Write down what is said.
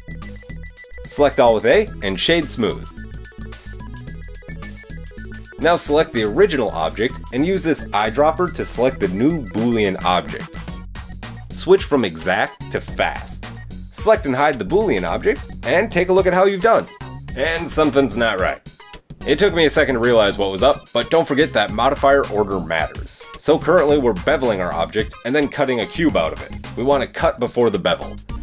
Select all with A and shade smooth. Now select the original object and use this eyedropper to select the new Boolean object. Switch from exact to fast. Select and hide the Boolean object and take a look at how you've done. And something's not right. It took me a second to realize what was up, but don't forget that modifier order matters. So currently we're beveling our object and then cutting a cube out of it. We want to cut before the bevel.